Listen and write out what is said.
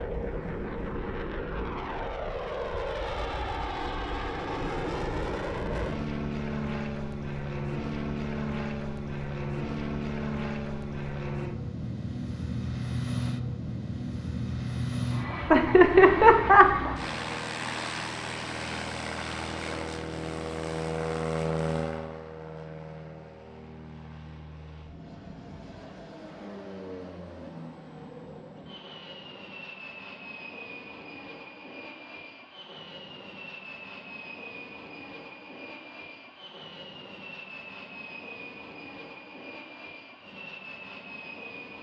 (no speech)